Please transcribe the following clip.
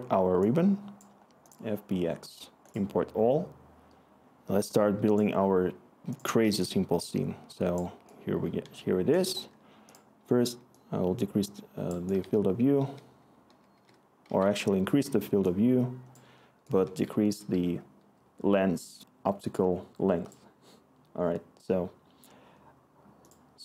our ribbon, FBX, import all. Let's start building our crazy simple scene. So here it is. First, I will decrease the field of view, or actually increase the field of view, but decrease the lens optical length. All right, so